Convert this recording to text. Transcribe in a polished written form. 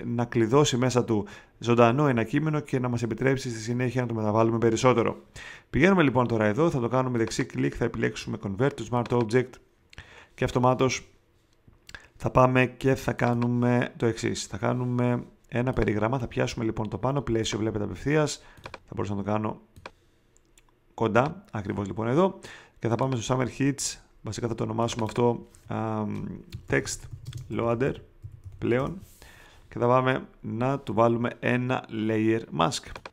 να κλειδώσει μέσα του ζωντανό ένα κείμενο και να μας επιτρέψει στη συνέχεια να το μεταβάλουμε περισσότερο. Πηγαίνουμε λοιπόν τώρα εδώ, θα το κάνουμε δεξί κλικ, θα επιλέξουμε Convert to Smart Object και αυτομάτως θα πάμε και θα κάνουμε το εξής. Θα κάνουμε ένα περίγραμμα, θα πιάσουμε λοιπόν το πάνω πλαίσιο, βλέπετε απευθείας, θα μπορούσα να το κάνω κοντά, ακριβώς λοιπόν εδώ, και θα πάμε στο Summer Hits, βασικά θα το ονομάσουμε αυτό Text Loader πλέον, και θα πάμε να του βάλουμε ένα Layer Mask.